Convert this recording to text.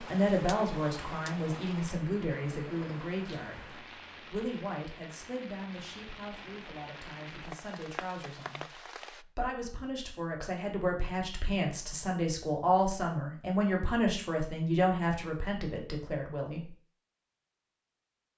Annetta Bell's worst crime was eating some blueberries that grew in the graveyard. Willie White had slid down the sheep house roof a lot of times with his Sunday trousers on. But I was punished for it because I had to wear patched pants to Sunday school all summer, and when you're punished for a thing, you don't have to repent of it, declared Willie.